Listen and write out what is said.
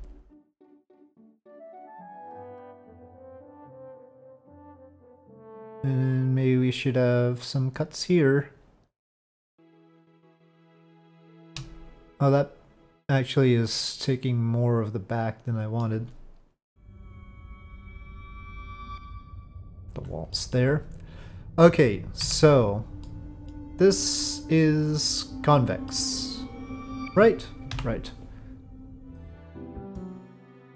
And maybe we should have some cuts here. Oh, that actually is taking more of the back than I wanted. The walls there. Okay, so this is convex. Right? Right.